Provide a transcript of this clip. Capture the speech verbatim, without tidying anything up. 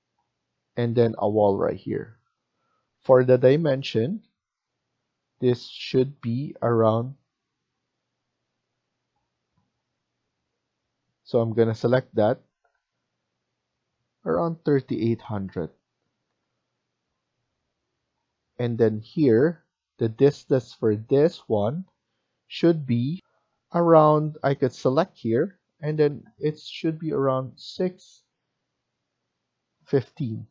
and then a wall right here. For the dimension, this should be around, so I'm going to select that, around thirty-eight hundred. And then here, the distance for this one should be around, I could select here, and then it should be around six fifteen.